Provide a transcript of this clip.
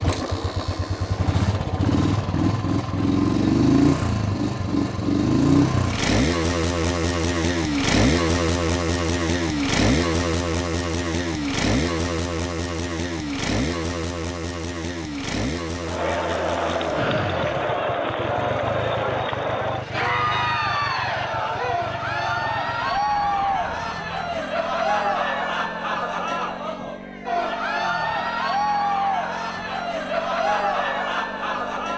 (no speech)